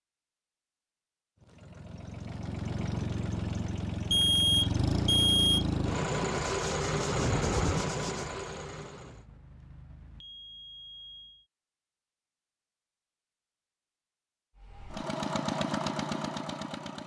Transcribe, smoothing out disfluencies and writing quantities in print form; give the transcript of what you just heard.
(no speech)